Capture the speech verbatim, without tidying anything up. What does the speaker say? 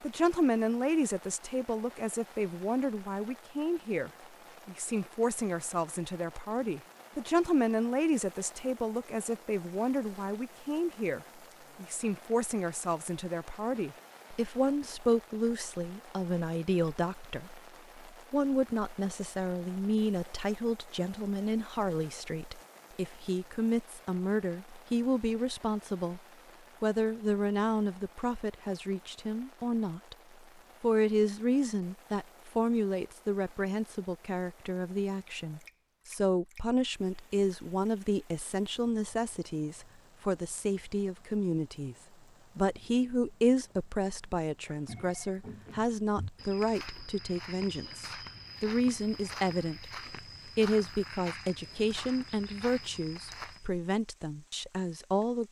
The gentlemen and ladies at this table look as if they've wondered why we came here. We seem forcing ourselves into their party. The gentlemen and ladies at this table look as if they've wondered why we came here. We seem forcing ourselves into their party. If one spoke loosely of an ideal doctor, one would not necessarily mean a titled gentleman in Harley Street. If he commits a murder, he will be responsible, whether the renown of the prophet has reached him or not. For it is reason that formulates the reprehensible character of the action. So punishment is one of the essential necessities for the safety of communities. But he who is oppressed by a transgressor has not the right to take vengeance. The reason is evident. It is because education and virtues prevent them, as all the